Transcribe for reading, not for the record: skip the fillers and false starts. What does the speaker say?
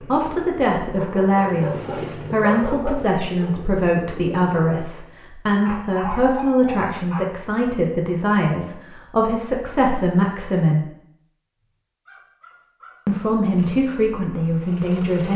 After the death of Galerion, her ample possessions provoked the avarice, and her personal attractions excited the desires of his successor Maximin. From him too frequently was in danger of